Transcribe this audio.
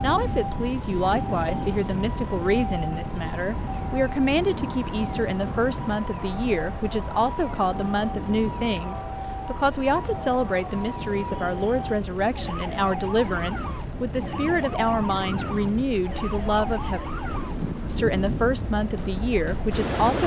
Now if it please you likewise to hear the mystical reason in this matter, we are commanded to keep Easter in the first month of the year, which is also called the month of new things, because we ought to celebrate the mysteries of our Lord's resurrection and our deliverance with the spirit of our minds renewed to the love of heaven. Easter in the first month of the year, which is also